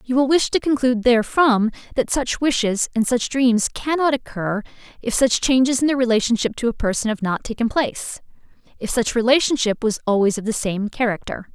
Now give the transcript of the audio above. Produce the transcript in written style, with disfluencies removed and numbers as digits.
You will wish to conclude therefrom that such wishes and such dreams cannot occur if such changes in the relationship to a person have not taken place, if such relationship was always of the same character.